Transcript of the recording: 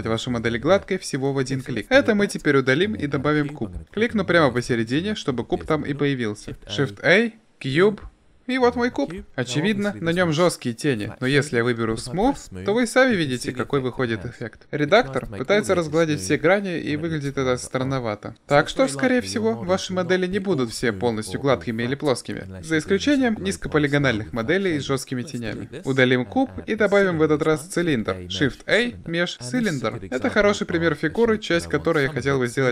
вашу модель гладкой всего в один клик. Это мы теперь удалим и добавим куб. Кликну прямо посередине, чтобы куб там и появился. Shift-A, Cube. И вот мой куб. Очевидно, на нем жесткие тени, но если я выберу Smooth, то вы сами видите, какой выходит эффект. Редактор пытается разгладить все грани, и выглядит это странновато. Так что, скорее всего, ваши модели не будут все полностью гладкими или плоскими, за исключением низкополигональных моделей с жесткими тенями. Удалим куб и добавим в этот раз цилиндр. Shift-A, Mesh, Cylinder. Это хороший пример фигуры, часть которой я хотел бы сделать